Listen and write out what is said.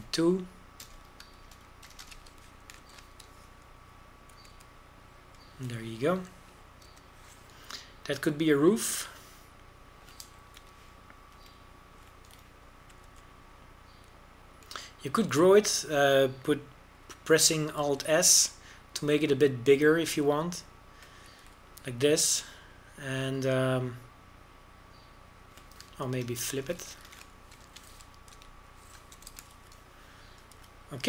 2. There you go. That could be a roof. You could grow it, pressing Alt-S to make it a bit bigger if you want, like this, and or maybe flip it.